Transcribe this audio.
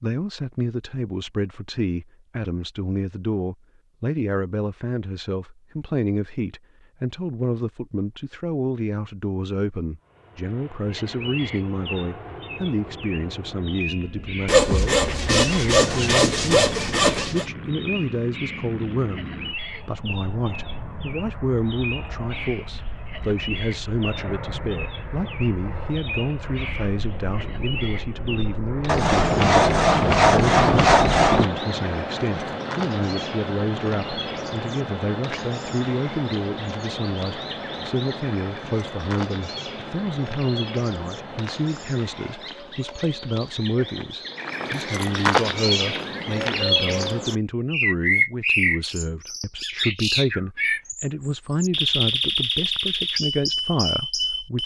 They all sat near the table spread for tea, Adam still near the door. Lady Arabella fanned herself, complaining of heat, and told one of the footmen to throw all the outer doors open. General process of reasoning, my boy, and the experience of some years in the diplomatic world, which in the early days was called a worm. But why white? The white worm will not try force, though she has so much of it to spare. Like Mimi, he had gone through the phase of doubt and inability to believe in the reality of things, to the same extent. In a moment he had raised her up, and together they rushed out through the open door into the sunlight, Sir Nathaniel close behind them. 1,000 pounds of dynamite in sealed canisters was placed about some workings. This having been got over, Lady Arabella led them into another room where tea was served. Steps should be taken, and it was finally decided that the best protection against fire, which